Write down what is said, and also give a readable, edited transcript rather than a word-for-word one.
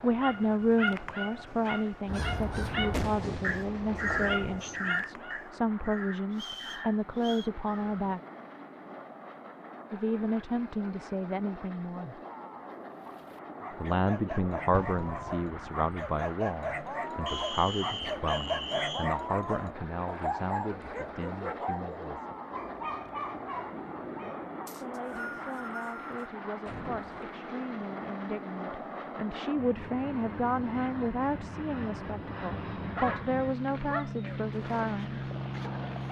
We had no room, of course, for anything except a few positively necessary instruments, some provisions, and the clothes upon our back, of even attempting to save anything more. The land between the harbor and the sea was surrounded by a wall, and was crowded with dwellings, and the harbor and canal resounded with the din of human voices. The lady so maltreated was at first extremely indignant, and she would fain have gone home without seeing the spectacle, but there was no passage for retiring.